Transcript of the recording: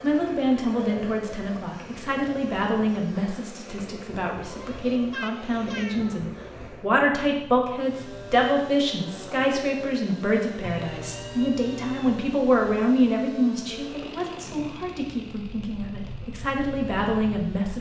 My little band tumbled in towards 10 o'clock, excitedly babbling a mess of statistics about reciprocating compound engines and watertight bulkheads, devilfish and skyscrapers and birds of paradise. In the daytime, when people were around me and everything was cheerful, it wasn't so hard to keep from thinking of it. Excitedly babbling a mess of